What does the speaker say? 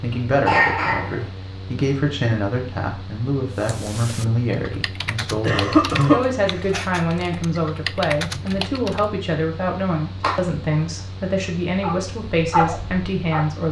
thinking better of it, however, he gave her chin another tap in lieu of that warmer familiarity, and stole away. He always has a good time when Nan comes over to play, and the two will help each other without knowing pleasant things, that there should be any wistful faces, empty hands, or